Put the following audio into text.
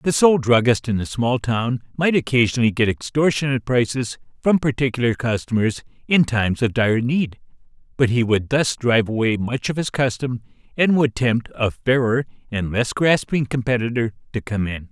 The sole druggist in a small town might occasionally get extortionate prices from particular customers in times of dire need, but he would thus drive away much of his custom and would tempt a fairer and less grasping competitor to come in.